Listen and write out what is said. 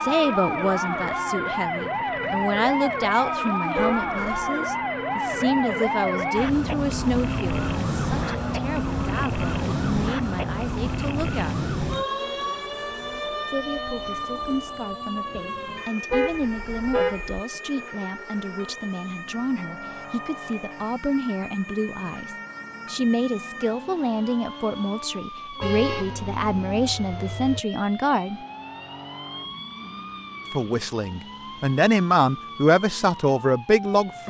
say, but wasn't that suit heavy? And when I looked out through my helmet glasses, it seemed as if I was digging through a snowfield, and such a terrible dazzle it made my eyes ache to look at her. Sylvia pulled the silken scarf from her face, and even in the glimmer of the dull street lamp under which the man had drawn her, he could see the auburn hair and blue eyes. She made a skillful landing at Fort Moultrie, greatly to the admiration of the sentry on guard. For whistling, and any man who ever sat over a big log